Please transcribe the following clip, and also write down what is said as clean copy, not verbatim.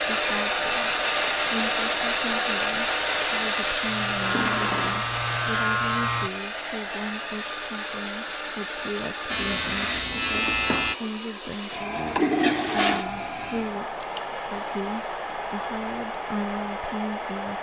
Exactly. When processing feelings are the primary reason, without any tools, you're going to something that you are putting into the head and your brain says, hey, okay, I heard, I am telling you